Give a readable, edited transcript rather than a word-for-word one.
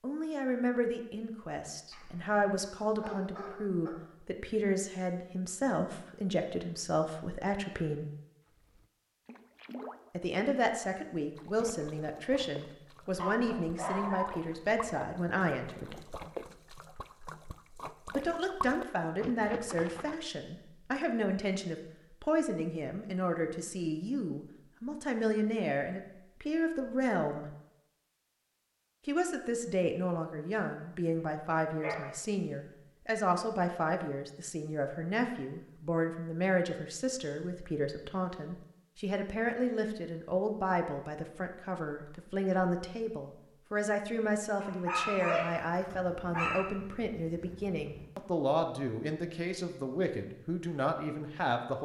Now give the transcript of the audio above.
Only I remember the inquest and how I was called upon to prove that Peters had himself injected himself with atropine. At the end of that second week, Wilson, the electrician, was one evening sitting by Peters' bedside when I entered. But don't look dumbfounded in that absurd fashion. I have no intention of poisoning him in order to see you, a multimillionaire and a peer of the realm. He was at this date no longer young, being by 5 years my senior, as also by 5 years the senior of her nephew, born from the marriage of her sister with Peters of Taunton. She had apparently lifted an old Bible by the front cover to fling it on the table, for as I threw myself into a chair, my eye fell upon the open print near the beginning. What the law do in the case of the wicked, who do not even have the